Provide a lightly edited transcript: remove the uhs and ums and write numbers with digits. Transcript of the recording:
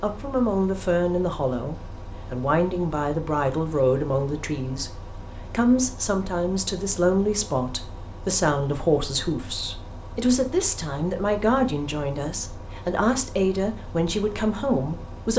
Up from among the fern in the hollow, and winding by the bridle road among the trees, comes sometimes to this lonely spot the sound of horses' hoofs. It was at this time that my guardian joined us, and asked Ada when she would come home, was